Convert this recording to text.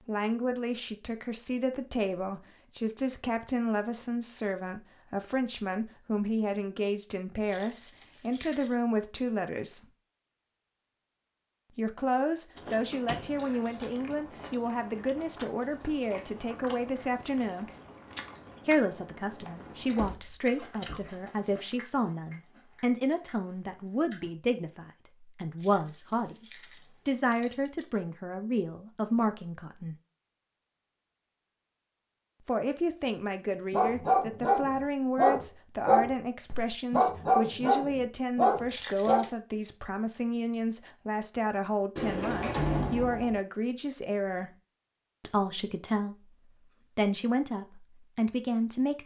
Languidly she took her seat at the table, just as Captain Levison's servant, a Frenchman whom he had engaged in Paris, entered the room with 2 letters. "Your clothes, those you left here when you went to England, you will have the goodness to order Pierre to take away this afternoon." Careless of the customer, she walked straight up to her as if she saw none, and in a tone that would be dignified and was haughty, desired her to bring her a reel of marking cotton. For if you think, my good reader, that the flattering words, the ardent expressions, which usually attend the first go-off of these promising unions, last out a whole 10 months, you are in egregious error. All she could tell. Then she went up and began to make